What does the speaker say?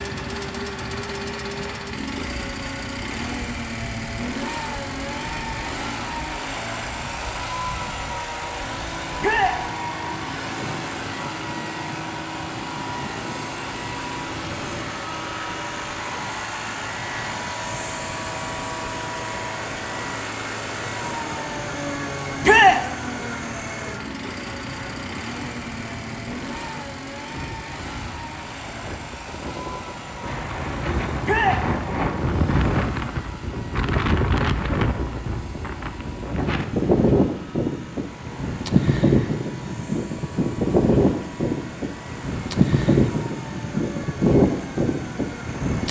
(no speech)